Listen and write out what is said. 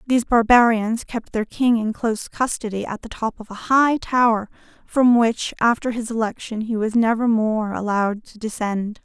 These barbarians kept their king in close custody at the top of a high tower, from which, after his election, he was never more allowed to descend.